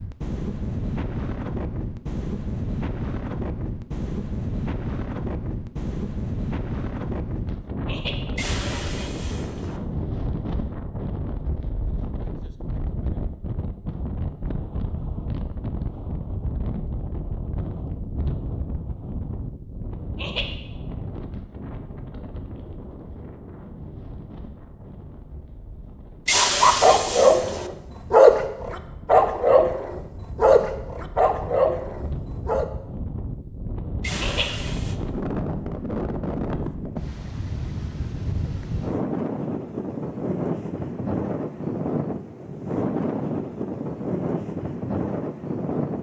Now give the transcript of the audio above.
(no speech)